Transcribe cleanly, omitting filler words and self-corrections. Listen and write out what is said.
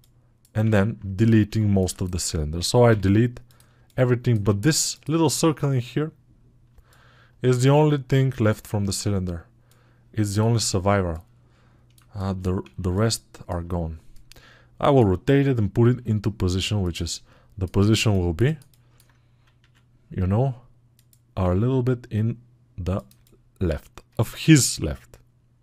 and then deleting most of the cylinders. So I delete everything, but this little circle in here is the only thing left from the cylinder. It's the only survivor. The rest are gone. I will rotate it and put it into position, which is the position will be, you know, a little bit in the left of his left.